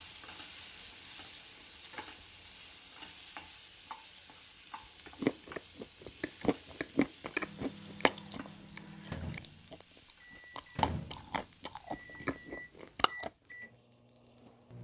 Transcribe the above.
(no speech)